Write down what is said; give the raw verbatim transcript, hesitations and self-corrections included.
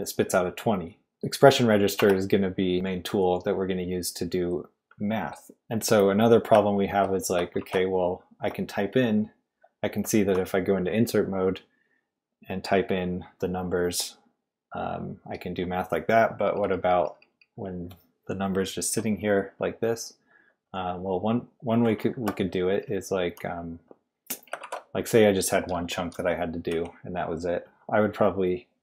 it spits out a twenty. Expression register is going to be the main tool that we're going to use to do math. And so another problem we have is like, okay, well, I can type in, I can see that if I go into insert mode and type in the numbers, um, I can do math like that. But what about when the number is just sitting here like this? Uh, well, one one way could, we could do it is like, um, like say I just had one chunk that I had to do and that was it. I would probably